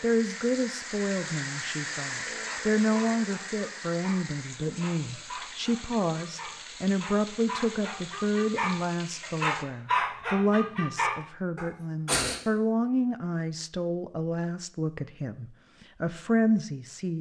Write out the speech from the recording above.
They're as good as spoiled now, she thought. They're no longer fit for anybody but me. She paused and abruptly took up the third and last photograph, the likeness of Herbert Lindley. Her longing eyes stole a last look at him, a frenzy seized